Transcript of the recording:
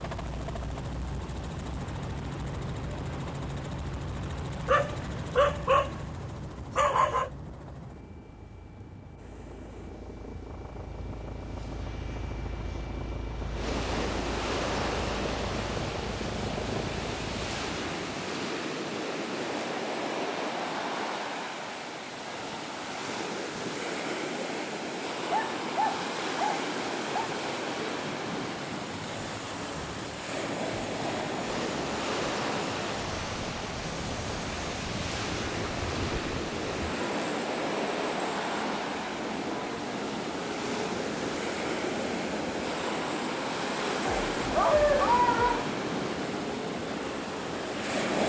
(no speech)